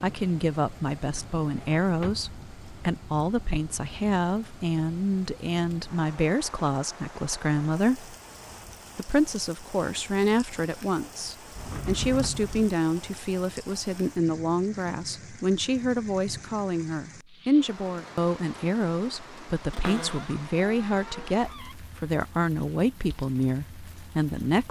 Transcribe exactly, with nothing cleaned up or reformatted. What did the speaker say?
I can give up my best bow and arrows and all the paints I have and and my bear's claws necklace, grandmother." The princess, of course, ran after it at once, and she was stooping down to feel if it was hidden in the long grass when she heard a voice calling her, "Ingeborg." "Bow and arrows, but the paints will be very hard to get, for there are no white people near, and the necklace